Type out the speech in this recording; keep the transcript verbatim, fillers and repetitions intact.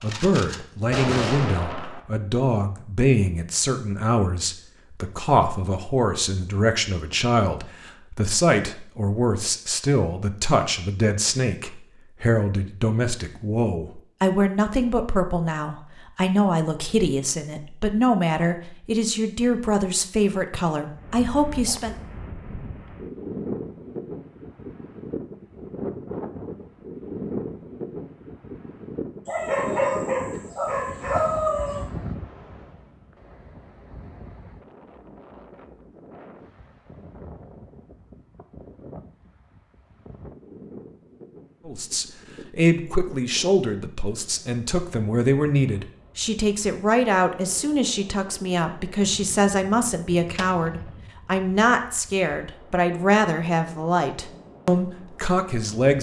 A bird lighting in a window, a dog baying at certain hours, the cough of a horse in the direction of a child, the sight, or worse still, the touch of a dead snake, heralded domestic woe. I wear nothing but purple now. I know I look hideous in it, but no matter. It is your dear brother's favorite color. I hope you spent... posts. Abe quickly shouldered the posts and took them where they were needed. She takes it right out as soon as she tucks me up because she says I mustn't be a coward. I'm not scared, but I'd rather have the light. Cock his legs